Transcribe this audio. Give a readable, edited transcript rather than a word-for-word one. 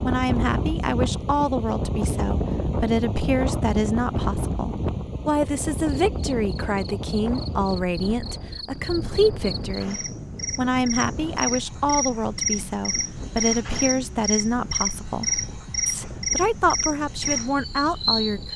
When I am happy, I wish all the world to be so, but it appears that is not possible." "Why, this is a victory!" cried the king, all radiant. "A complete victory!" "When I am happy, I wish all the world to be so, but it appears that is not possible." "But I thought perhaps you had worn out all your